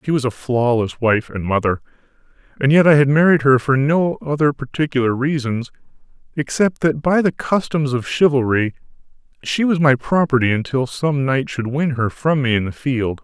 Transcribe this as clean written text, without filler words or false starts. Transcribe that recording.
He was a flawless wife and mother, and yet I had married her for no other particular reasons, except that by the customs of chivalry, she was my property until some knight should win her from me in the field.